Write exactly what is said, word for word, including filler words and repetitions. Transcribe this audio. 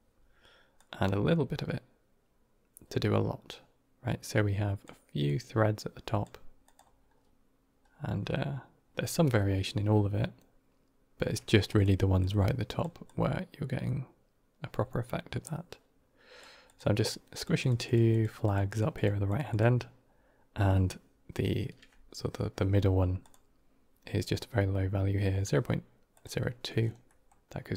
and a little bit of it to do a lot, right? So we have a few threads at the top, and uh, there's some variation in all of it, but it's just really the ones right at the top where you're getting a proper effect of that. So I'm just squishing two flags up here at the right hand end, and the sort of the middle one is just a very low value here, zero point zero two. That goes